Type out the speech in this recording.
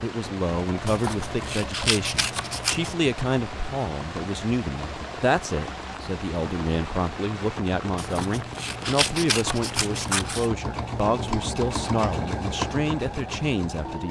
It was low and covered with thick vegetation, chiefly a kind of palm that was new to me. "That's it," said the elder man promptly, looking at Montgomery, and all three of us went towards the enclosure. Dogs were still snarling and strained at their chains after the